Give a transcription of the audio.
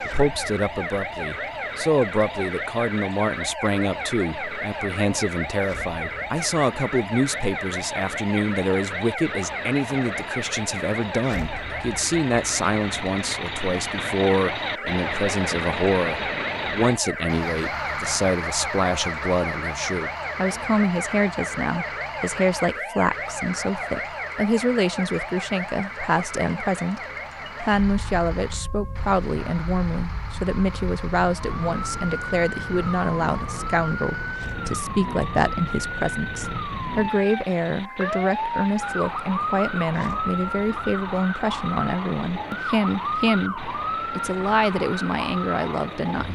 Pope stood up abruptly, so abruptly that Cardinal Martin sprang up too, apprehensive and terrified. "I saw a couple of newspapers this afternoon that are as wicked as anything that the Christians have ever done." He had seen that silence once or twice before in the presence of a horror. Once at any rate, the sight of a splash of blood on her shirt. "I was combing his hair just now. His hair's like flax and so thick." Of his relations with Grushenka, past and present, Pan Mushyalovich spoke proudly and warmly, so that Mitya was roused at once and declared that he would not allow the scoundrel to speak like that in his presence. Her grave air, her direct, earnest look, and quiet manner made a very favorable impression on everyone. Him. It's a lie that it was my anger I loved and not